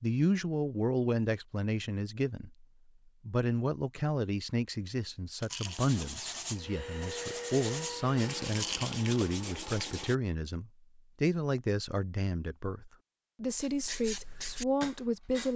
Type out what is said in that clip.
The usual whirlwind explanation is given, but in what locality snakes exist in such abundance is yet a mystery. Or science and its continuity with Presbyterianism, data like this are damned at birth. The city streets swarmed with busy